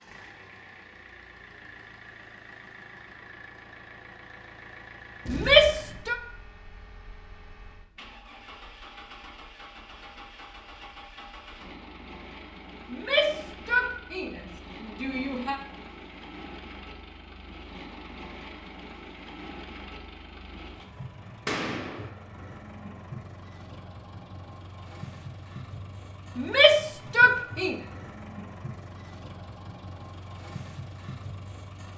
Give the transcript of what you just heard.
Mr. Penis, do you have... Mr. Penis.